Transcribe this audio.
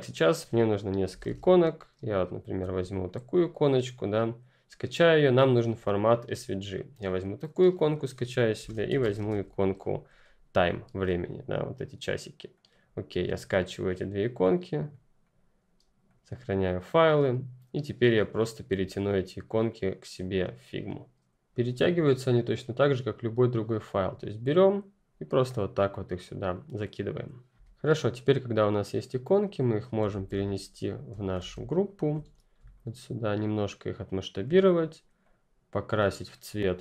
Сейчас мне нужно несколько иконок. Я вот, например, возьму такую иконочку, да, скачаю ее. Нам нужен формат SVG. Я возьму такую иконку, скачаю себе и возьму иконку Time, времени, да, вот эти часики. Окей, я скачиваю эти две иконки, сохраняю файлы, и теперь я просто перетяну эти иконки к себе в Figma. Перетягиваются они точно так же, как любой другой файл. То есть берем и просто вот так вот их сюда закидываем. Хорошо, теперь, когда у нас есть иконки, мы их можем перенести в нашу группу. Вот сюда немножко их отмасштабировать, покрасить в цвет